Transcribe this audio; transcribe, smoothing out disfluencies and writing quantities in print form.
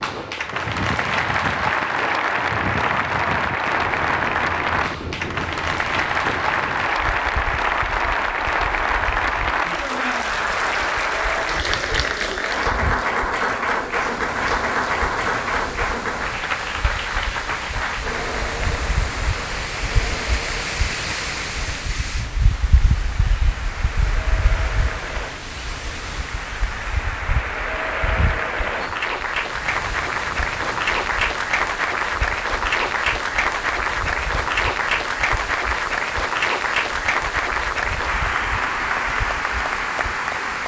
(no speech)